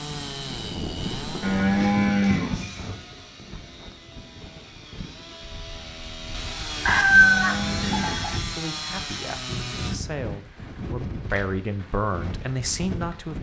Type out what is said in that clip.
Happy after the sail were buried and burned, and they seem not to have